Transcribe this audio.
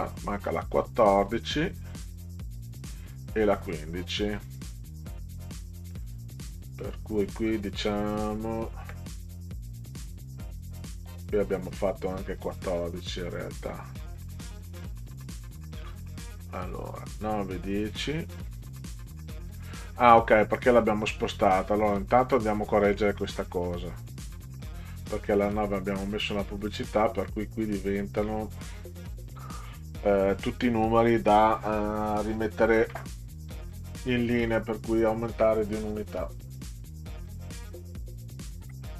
manca la 14 e la 15, per cui qui diciamo qui abbiamo fatto anche 14 in realtà. Allora 9, 10. Ah ok, perché l'abbiamo spostata. Allora intanto andiamo a correggere questa cosa, perché alla 9 abbiamo messo una pubblicità, per cui qui diventano tutti i numeri da rimettere in linea, per cui aumentare di un'unità.